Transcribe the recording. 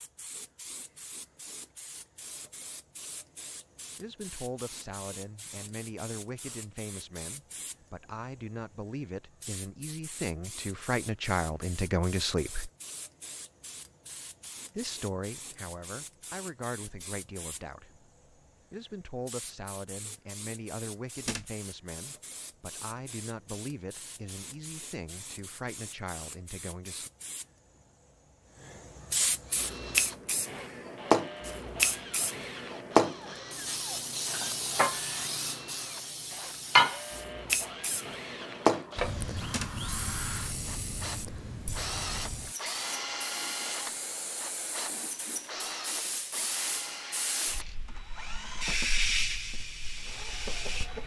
It has been told of Saladin and many other wicked and famous men, but I do not believe it is an easy thing to frighten a child into going to sleep. This story, however, I regard with a great deal of doubt. It has been told of Saladin and many other wicked and famous men, but I do not believe it is an easy thing to frighten a child into going to sleep.